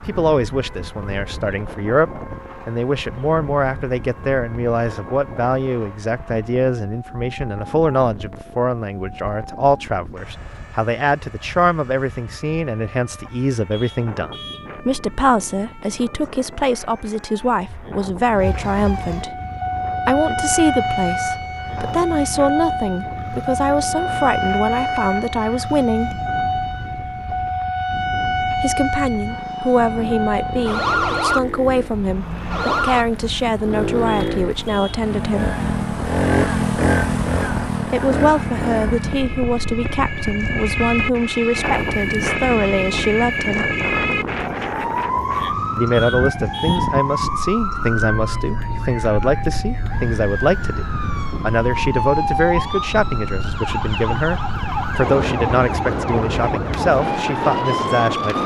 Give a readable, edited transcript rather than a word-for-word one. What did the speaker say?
People always wish this when they are starting for Europe, and they wish it more and more after they get there and realize of what value exact ideas and information and a fuller knowledge of the foreign language are to all travelers, how they add to the charm of everything seen and enhance the ease of everything done. Mr. Palliser, as he took his place opposite his wife, was very triumphant. I want to see the place, but then I saw nothing, because I was so frightened when I found that I was winning. His companion, whoever he might be, slunk away from him, not caring to share the notoriety which now attended him. It was well for her that he who was to be captain was one whom she respected as thoroughly as she loved him. He made out a list of things I must see, things I must do, things I would like to see, things I would like to do. Another she devoted to various good shopping addresses which had been given her, for though she did not expect to do any shopping herself, she thought Mrs. Ashe might